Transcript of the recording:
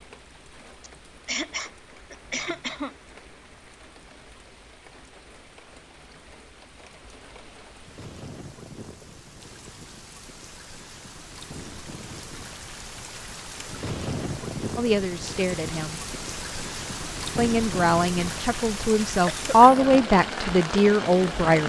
All the others stared at him, and growling, and chuckled to himself all the way back to the dear old briar